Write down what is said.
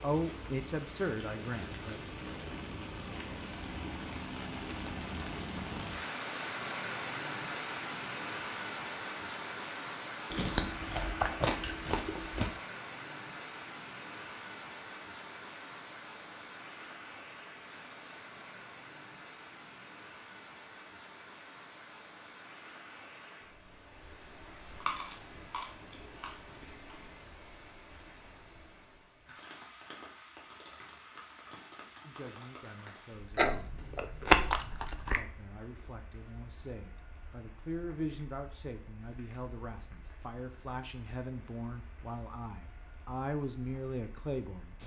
Oh, it's absurd, I grant, but judging me by my closing. But then I reflected, and I say, by the clearer vision vouchsafed me, I beheld Erasmus, fire-flashing heaven-born, while I was merely a clay-born,